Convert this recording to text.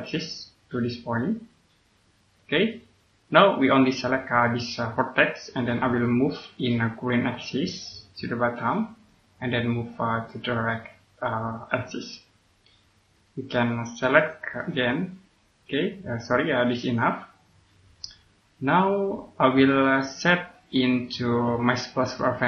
access to this point. Okay, now we only select this vertex, and then I will move in a green axis to the bottom, and then move to the right axis. We can select again. Okay, this is enough. Now I will set into my splash event